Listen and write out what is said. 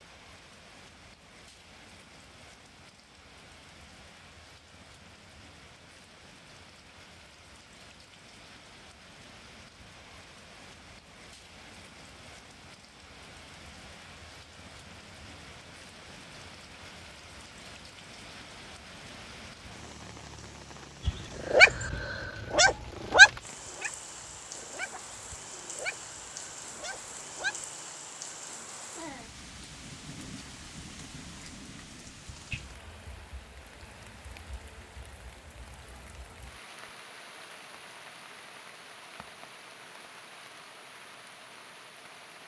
(no speech)